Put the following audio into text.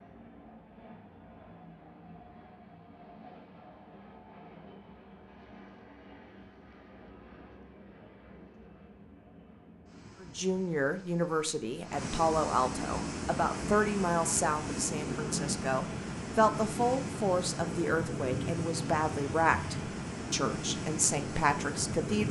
Junior University at Palo Alto, about 30 miles south of San Francisco, felt the full force of the earthquake and was badly racked. Church and St. Patrick's Cathedral